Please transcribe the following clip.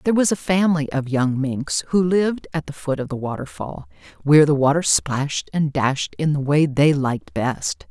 There was a family of young minks who lived at the foot of the waterfall, where the water splashed and dashed in the way they liked best.